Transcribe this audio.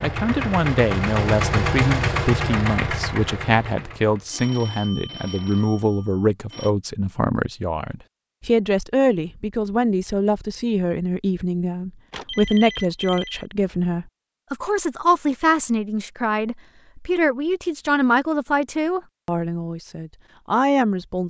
I counted one day no less than 350 months which a cat had killed single-handed at the removal of a rick of oats in a farmer's yard. She had dressed early because Wendy so loved to see her in her evening gown, with a necklace George had given her. "Of course it's awfully fascinating," she cried. "Peter, will you teach John and Michael to fly too?" Darling always said, "I am responsible